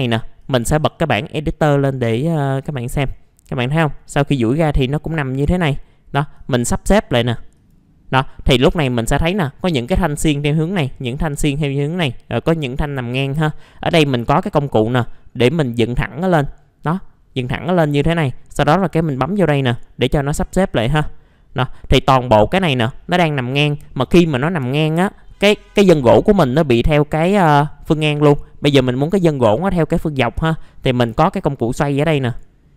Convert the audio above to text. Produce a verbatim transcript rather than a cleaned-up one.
nè, mình sẽ bật cái bảng editor lên để uh, các bạn xem. Các bạn thấy không? Sau khi duỗi ra thì nó cũng nằm như thế này. Đó, mình sắp xếp lại nè. Đó, thì lúc này mình sẽ thấy nè, có những cái thanh xiên theo hướng này, những thanh xiên theo hướng này, rồi có những thanh nằm ngang ha. Ở đây mình có cái công cụ nè để mình dựng thẳng nó lên. Đó, dựng thẳng nó lên như thế này. Sau đó là cái mình bấm vô đây nè để cho nó sắp xếp lại ha. Đó, thì toàn bộ cái này nè, nó đang nằm ngang, mà khi mà nó nằm ngang á, cái cái dân gỗ của mình nó bị theo cái uh, phương ngang luôn. Bây giờ mình muốn cái dân gỗ nó theo cái phương dọc ha, thì mình có cái công cụ xoay ở đây nè.